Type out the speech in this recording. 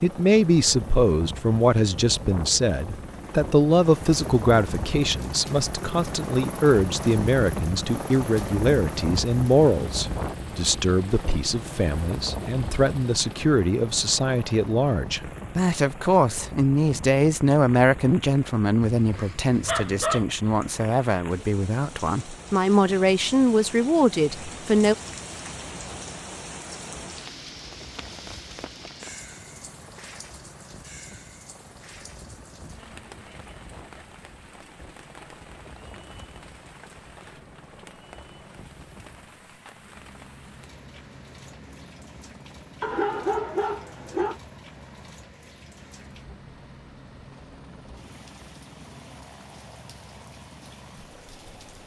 It may be supposed from what has just been said that the love of physical gratifications must constantly urge the Americans to irregularities in morals, disturb the peace of families, and threaten the security of society at large. But, of course, in these days, no American gentleman with any pretense to distinction whatsoever would be without one. My moderation was rewarded for no...